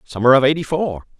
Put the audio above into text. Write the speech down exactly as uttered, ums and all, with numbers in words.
Summer of eighty-four.